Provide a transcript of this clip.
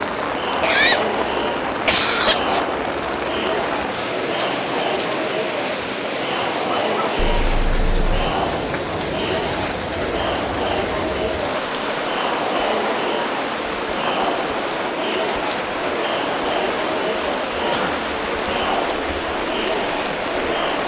(no speech)